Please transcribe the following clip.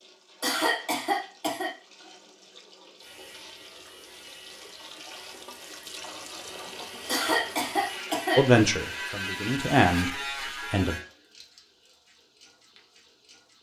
Adventure from beginning to end of